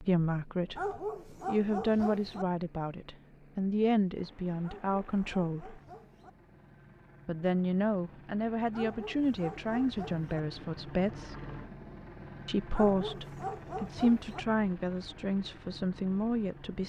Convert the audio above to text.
Dear Margaret, you have done what is right about it, and the end is beyond our control. But then, you know, I never had the opportunity of trying Sir John Beresford's bets. She paused. It seemed to try and gather strength for something more yet to be